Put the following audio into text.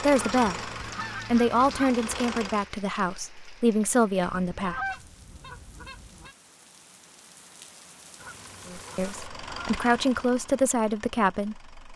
There's the bell. And they all turned and scampered back to the house, leaving Sylvia on the path. And crouching close to the side of the cabin,